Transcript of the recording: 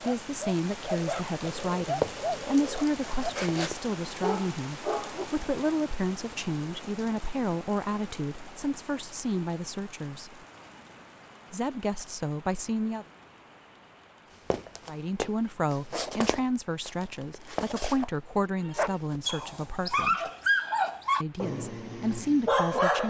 is the same that carries the headless rider, and this weird equestrian is still bestriding him, with but little appearance of change, either in apparel or attitude, since first seen by the searchers. Zeb guessed so by seeing the other riding to and fro in transverse stretches, like a pointer quartering the stubble in search of a partridge. Ideas, and seemed to call for change.